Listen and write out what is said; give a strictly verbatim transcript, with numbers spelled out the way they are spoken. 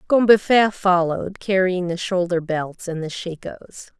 Combeferre followed, carrying the shoulder belts and the shakos.